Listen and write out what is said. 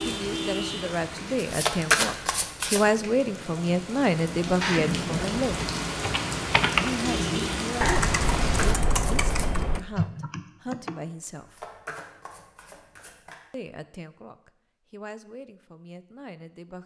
He knew that I should arrive today at 10 o'clock. He was waiting for me at 9 at the backyard for my lunch. He had been hunting by himself. At 10 o'clock. He was waiting for me at 9 at the backyard.